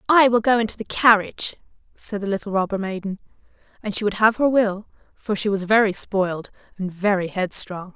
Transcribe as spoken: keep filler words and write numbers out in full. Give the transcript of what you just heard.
"I will go into the carriage," said the little robber maiden, and she would have her will, for she was very spoiled and very headstrong.